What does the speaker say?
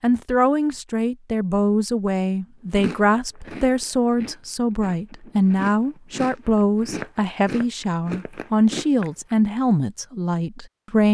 and throwing straight their bows away, they grasped their swords so bright, and now sharp blows, a heavy shower, on shields and helmets light.